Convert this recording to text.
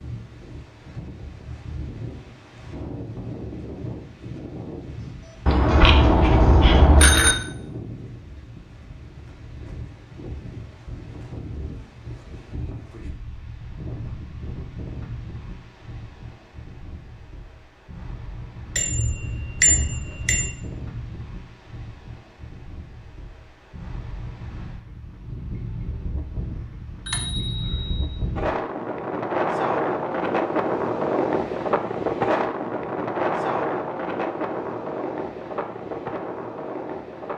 (no speech)